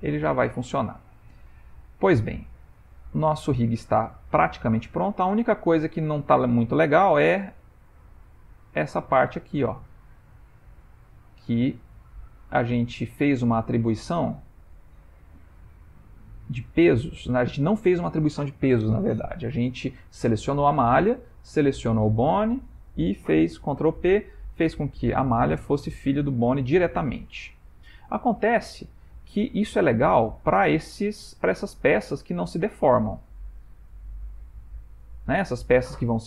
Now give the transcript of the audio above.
ele já vai funcionar. Pois bem, nosso rig está praticamente pronto. A única coisa que não está muito legal é essa parte aqui, ó, que a gente fez uma atribuição de pesos. A gente não fez uma atribuição de pesos, na verdade. A gente selecionou a malha, selecionou o bone e fez Ctrl P, fez com que a malha fosse filha do bone diretamente. Acontece que isso é legal para essas peças que não se deformam, né? Essas peças que vão